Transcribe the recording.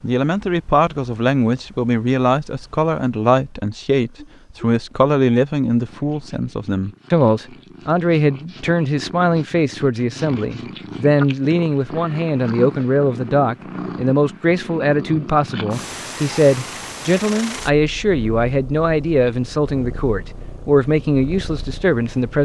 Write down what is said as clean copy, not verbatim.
The elementary particles of language will be realized as color and light and shade through his scholarly living in the full sense of them. Tumult. Andre had turned his smiling face towards the assembly. Then, leaning with one hand on the oaken rail of the dock, in the most graceful attitude possible, he said, "Gentlemen, I assure you I had no idea of insulting the court, or of making a useless disturbance in the presence